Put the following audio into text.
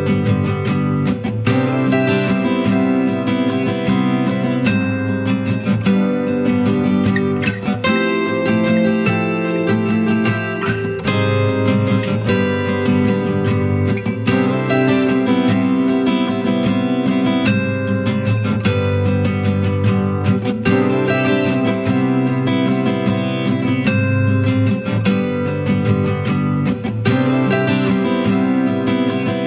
(no speech)